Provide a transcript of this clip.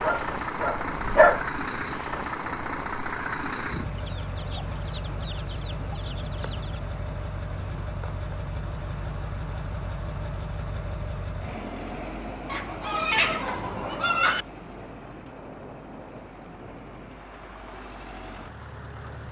(no speech)